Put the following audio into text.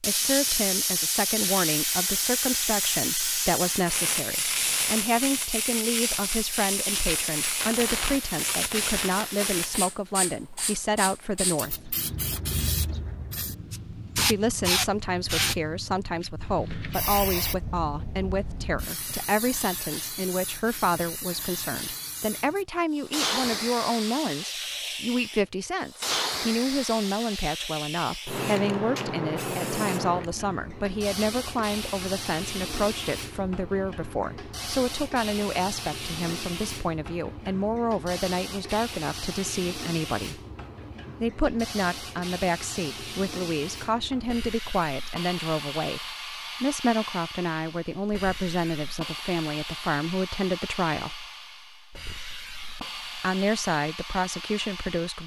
It served him as a second warning of the circumspection that was necessary, and having taken leave of his friend and patron, under the pretense that he could not live in the smoke of London, he set out for the north. She listened, sometimes with tears, sometimes with hope, but always with awe and with terror, to every sentence in which her father was concerned. Then every time you eat one of your own melons, you eat 50 cents. He knew his own melon patch well enough, having worked in it at times all the summer, but he had never climbed over the fence and approached it from the rear before, so it took on a new aspect to him from this point of view, and moreover the night was dark enough to deceive anybody. They put McNutt on the back seat with Louise, cautioned him to be quiet, and then drove away. Miss Meadowcroft and I were the only representatives of the family at the farm who attended the trial. On their side, the prosecution produced